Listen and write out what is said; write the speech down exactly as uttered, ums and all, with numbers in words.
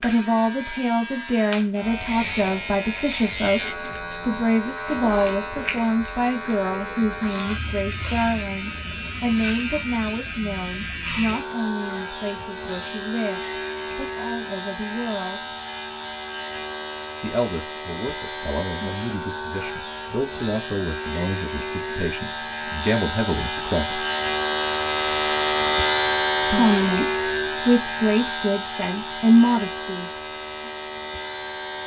but of all the tales of daring that are talked of by the fisher folk, the bravest of all was performed by a girl whose name was Grace Darling, a name that now is known not only in the places where she lived, but all over the world. The eldest were worthless, however, of a moody disposition, filled Sulaco with the noise of his dissipations, and gambled heavily at the craft. With great good sense and modesty.